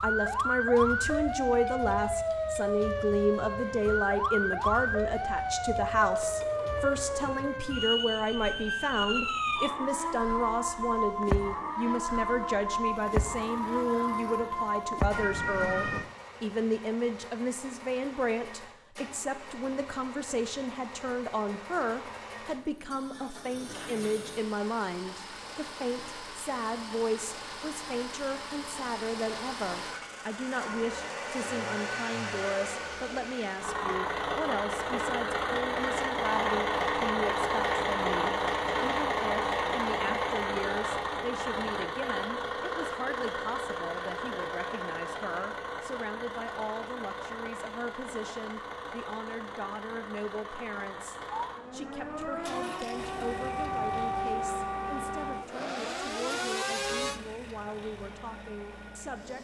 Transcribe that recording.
I left my room to enjoy the last sunny gleam of the daylight in the garden attached to the house, first telling Peter where I might be found if Miss Dunross wanted me. "You must never judge me by the same rule you would apply to others, Earl." Even the image of Mrs. Van Brandt, except when the conversation had turned on her, had become a faint image in my mind. The faint, sad voice was fainter and sadder than ever. "I do not wish to seem unkind, Doris, but let me ask you, what else besides coldness and gravity can you expect from me? Even if, in the after years, they should meet again, it was hardly possible that he would recognize her, surrounded by all the luxuries of her position, the honored daughter of noble parents." She kept her head bent over her writing case instead of turning it toward me as usual while we were talking. "Subject